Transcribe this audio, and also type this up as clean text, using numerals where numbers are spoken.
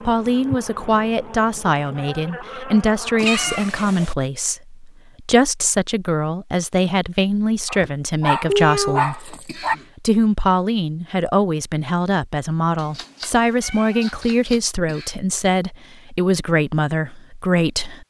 Pauline was a quiet, docile maiden, industrious and commonplace. Just such a girl as they had vainly striven to make of Jocelyn, to whom Pauline had always been held up as a model. Cyrus Morgan cleared his throat and said, "It was great, Mother, great."